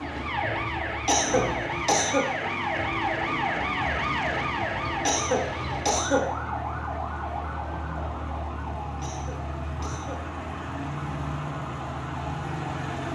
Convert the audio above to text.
(no speech)